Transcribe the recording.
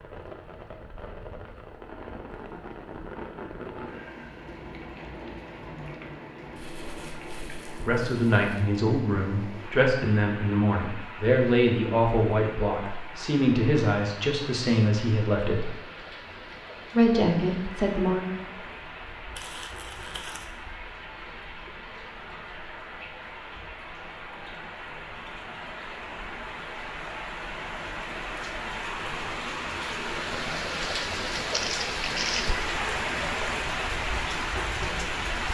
Rest of the night in his old room, dressed in them in the morning. There lay the awful white block, seeming to his eyes just the same as he had left it. "Red Jacket," said the martyr.